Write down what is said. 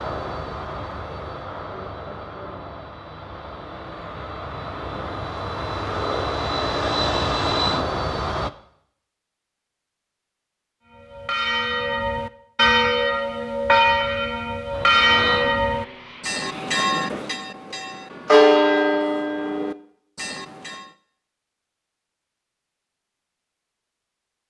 (no speech)